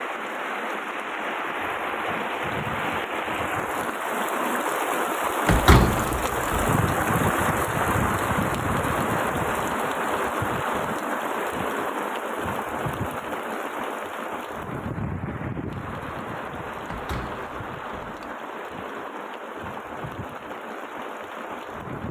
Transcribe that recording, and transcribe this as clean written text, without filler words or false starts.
(no speech)